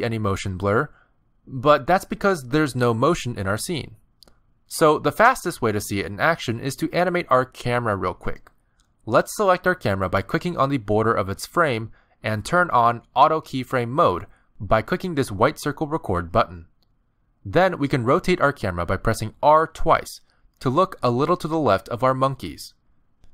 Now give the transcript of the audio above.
any motion blur, but that's because there's no motion in our scene. So the fastest way to see it in action is to animate our camera real quick. Let's select our camera by clicking on the border of its frame and turn on Auto Keyframe Mode by clicking this white circle record button. Then we can rotate our camera by pressing R twice to look a little to the left of our monkeys.